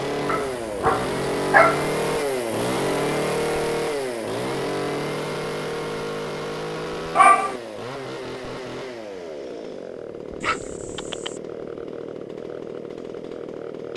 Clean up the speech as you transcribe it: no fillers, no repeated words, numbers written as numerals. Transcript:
(no speech)